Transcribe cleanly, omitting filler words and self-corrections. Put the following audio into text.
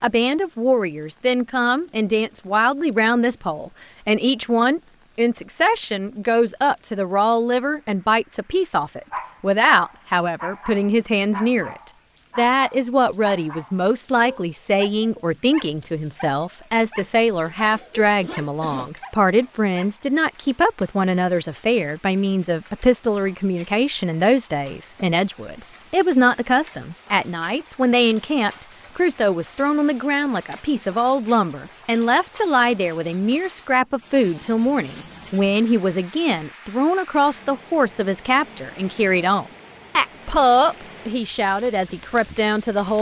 A band of warriors then come and dance wildly round this pole, and each one, in succession, goes up to the raw liver and bites a piece off it, without, however, putting his hands near it. That is what Ruddy was most likely saying or thinking to himself as the sailor half dragged him along. Parted friends did not keep up with one another's affair by means of epistolary communication in those days in Edgewood. It was not the custom. At nights, when they encamped, Crusoe was thrown on the ground like a piece of old lumber and left to lie there with a mere scrap of food till morning, when he was again thrown across the horse of his captor and carried on. "Back, pup!" he shouted as he crept down to the hole.